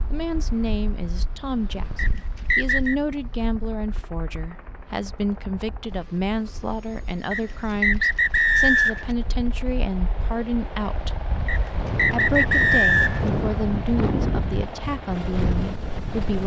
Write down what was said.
The man's name is Tom Jackson. He is a noted gambler and forger, has been convicted of manslaughter and other crimes, sent to the penitentiary and pardoned out. At break of day, before the news of the attack on the enemy would be